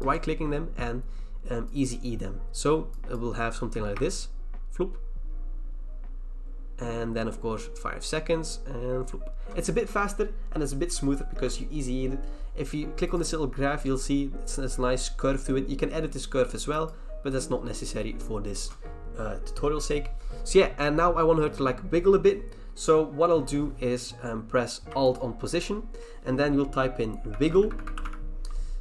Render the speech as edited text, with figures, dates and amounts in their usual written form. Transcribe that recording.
right-clicking them and easy-e them. So it will have something like this, floop, and then of course 5 seconds and floop. It's a bit faster and it's a bit smoother because you easy it. If you click on this little graph, you'll see it's a nice curve to it. You can edit this curve as well, but that's not necessary for this tutorial sake. So yeah, and now I want her to like wiggle a bit. So what I'll do is press Alt on position, and then you'll type in wiggle,